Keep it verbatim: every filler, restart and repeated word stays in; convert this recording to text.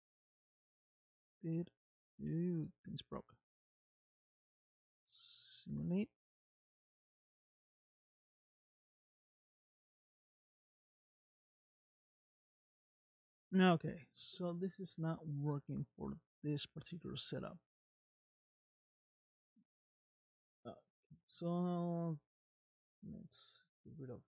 Did ooh things broke. Simulate. Okay, so this is not working for this particular setup. Uh, so let's get rid of